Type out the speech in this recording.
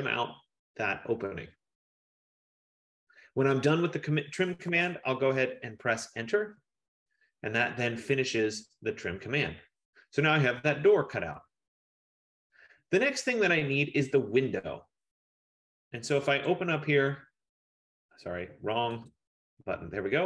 out that opening. When I'm done with the trim command, I'll go ahead and press enter, and that then finishes the trim command. So now I have that door cut out. The next thing that I need is the window. And so if I open up here, sorry, wrong button, there we go.